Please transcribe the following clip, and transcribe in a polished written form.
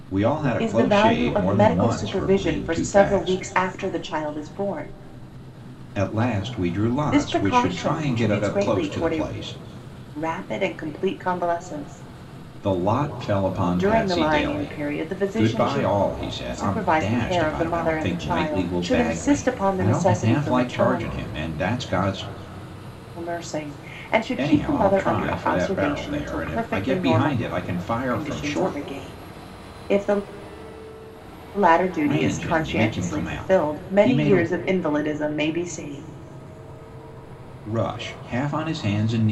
We all had a close shave more than once for being too several weeks after the child is born. At last, we drew lots, which should try and get it up close to the place. Rapid and complete convalescence. The lot fell upon Patsy Daly. Period, the physician Goodbye all, he said. I'm dashed if I don't think Knightley will bag me. Insist upon the necessity half like charging him, and that's God's nursing. And should keep the mother under observation until perfect and if I get behind it, I can fire from short. If the latter duty is conscientiously fulfilled, many years of invalidism may be saved. Rush, half on his hands and knees.